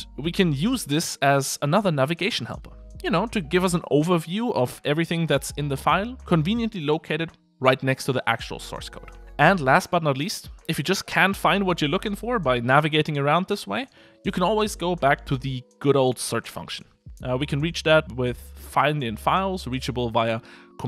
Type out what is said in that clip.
we can use this as another navigation helper, you know, to give us an overview of everything that's in the file, conveniently located right next to the actual source code. And last but not least, if you just can't find what you're looking for by navigating around this way, you can always go back to the good old search function. We can reach that with find in files, reachable via